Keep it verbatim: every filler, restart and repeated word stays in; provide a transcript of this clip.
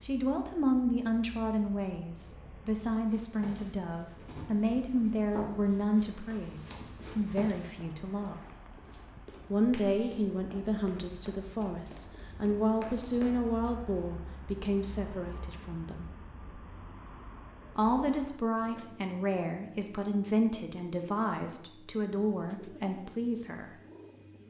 She dwelt among the untrodden ways, beside the springs of Dove, a maid whom there were none to praise, and very few to love. One day he went with the hunters to the forest, and while pursuing a wild boar, became separated from them. All that is bright and rare is but invented and devised to adore and please her.